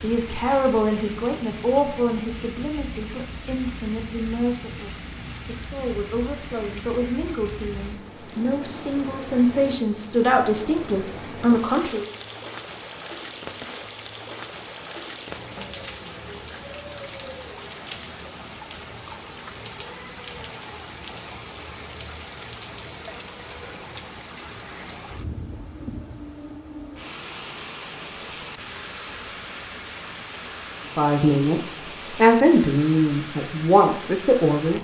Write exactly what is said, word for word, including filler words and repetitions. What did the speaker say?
He is terrible in his greatness, awful in his sublimity, but infinitely merciful. His soul was overflowing, but with mingled feelings. No single sensation stood out distinctly. On the contrary, Five minutes? As in doing at once if the order